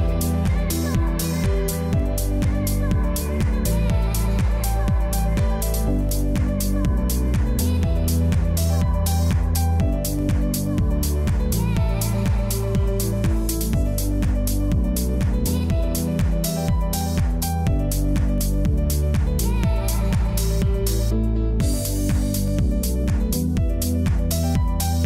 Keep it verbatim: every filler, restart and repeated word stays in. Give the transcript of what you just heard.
(no speech)